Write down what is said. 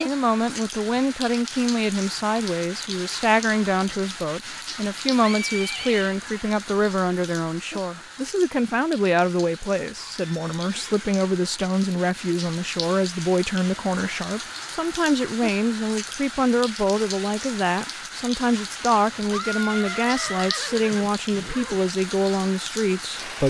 In a moment, with the wind cutting keenly at him sideways, he was staggering down to his boat. In a few moments he was clear and creeping up the river under their own shore. "This is a confoundedly out-of-the-way place," said Mortimer, slipping over the stones and refuse on the shore as the boy turned the corner sharp. "Sometimes it rains and we creep under a boat or the like of that. Sometimes it's dark and we get among the gaslights, sitting watching the people as they go along the streets." "But